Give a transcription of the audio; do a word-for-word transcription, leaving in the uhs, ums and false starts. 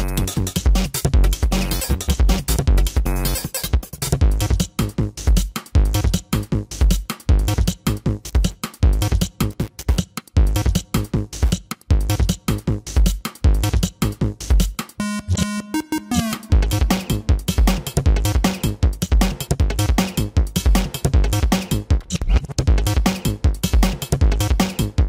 (no speech)